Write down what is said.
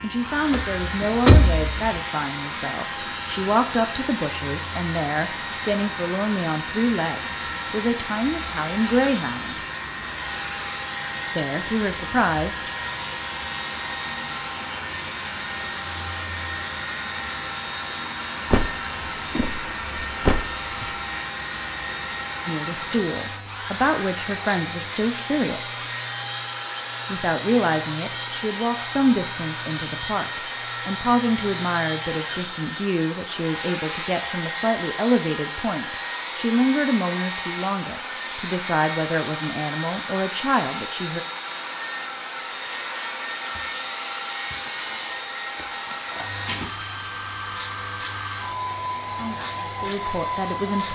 When she found that there was no other way of satisfying herself, she walked up to the bushes, and there, standing forlornly on 3 legs, was a tiny Italian greyhound. There, to her surprise, near the stool, about which her friends were so curious. Without realizing it, she had walked some distance into the park, and pausing to admire a bit of distant view that she was able to get from a slightly elevated point, she lingered a moment or 2 longer, to decide whether it was an animal or a child that she heard. The report that it was in